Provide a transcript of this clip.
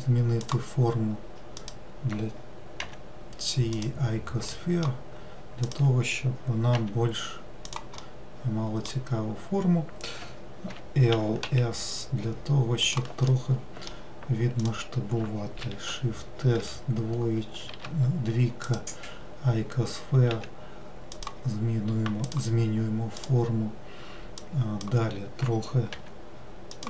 змінити форму для цієї айкосфери, для того, щоб вона більш мала цікаву форму. LS для того, щоб трохи відмасштабувати. Shift-S, двійка, айкосфера, змінюємо форму. Далі трохи